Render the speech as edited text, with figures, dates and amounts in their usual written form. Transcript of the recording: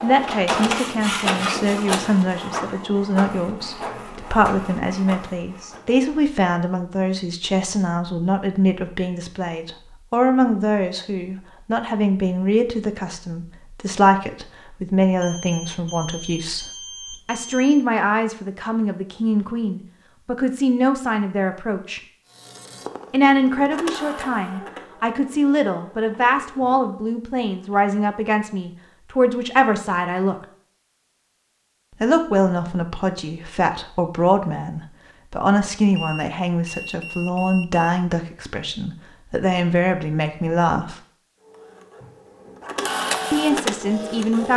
In that case, Mr. Counselor will serve you with some notice that the jewels are not yours. Depart with them as you may please. These will be found among those whose chests and arms will not admit of being displayed, or among those who, not having been reared to the custom, dislike it, with many other things from want of use. I strained my eyes for the coming of the king and queen, but could see no sign of their approach. In an incredibly short time, I could see little but a vast wall of blue plains rising up against me, towards whichever side I looked. They look well enough on a podgy, fat, or broad man, but on a skinny one they hang with such a forlorn, dying duck expression that they invariably make me laugh. The insistence, even without